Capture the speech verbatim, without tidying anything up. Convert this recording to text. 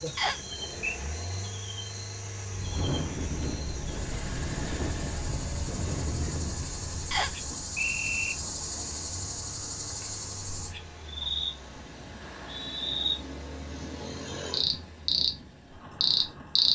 (no speech)